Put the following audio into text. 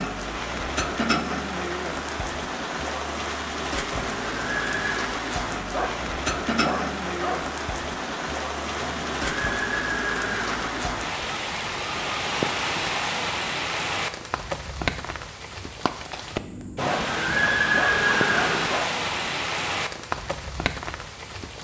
(no speech)